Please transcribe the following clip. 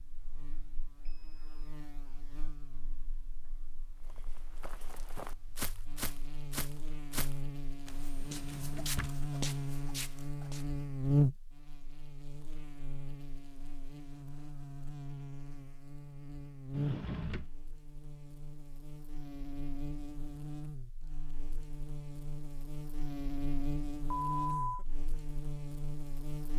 (no speech)